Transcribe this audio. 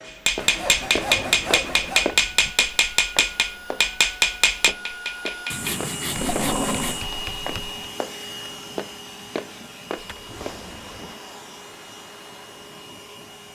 (no speech)